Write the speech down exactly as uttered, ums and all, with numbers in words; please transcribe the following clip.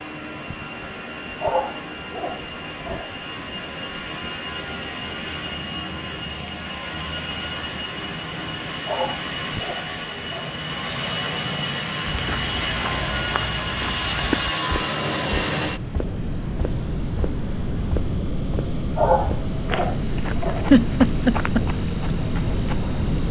(no speech)